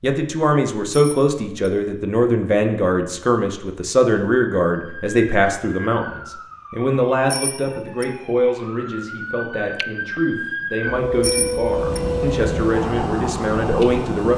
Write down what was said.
Yet the two armies were so close to each other that the northern vanguard skirmished with the southern rearguard as they passed through the mountains. And when the lad looked up at the great coils and ridges, he felt that, in truth, they might go too far. The Winchester regiment were dismounted owing to the rough